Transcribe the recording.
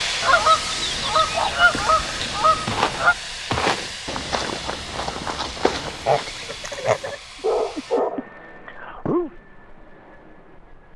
(no speech)